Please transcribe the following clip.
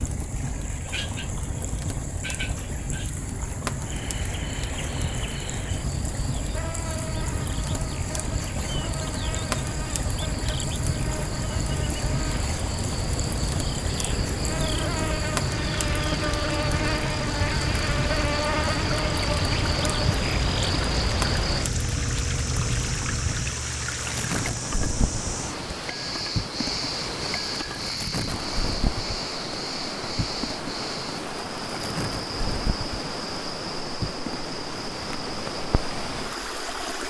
(no speech)